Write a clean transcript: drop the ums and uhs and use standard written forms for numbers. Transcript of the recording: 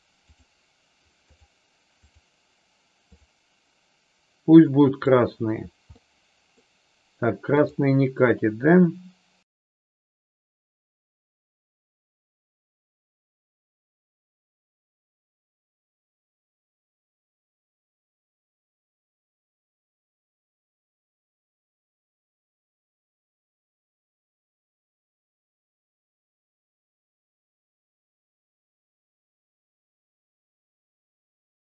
Пусть будут красные. Так, красные не катит, да?